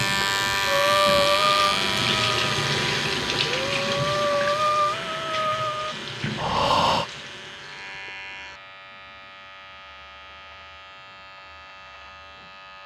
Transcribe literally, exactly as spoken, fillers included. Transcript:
(no speech)